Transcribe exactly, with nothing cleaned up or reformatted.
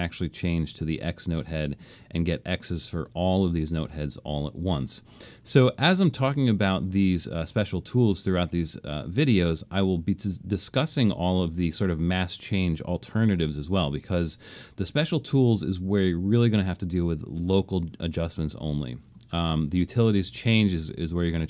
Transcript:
actually change to the X note head and get X's for all of these note heads all at once. So as I'm talking about these uh, special tools throughout these uh, videos, I will be discussing all of the sort of mass change alternatives as well, because the special tools is where you're really going to have to deal with local adjustments only. Um, the utilities change is, is where you're going to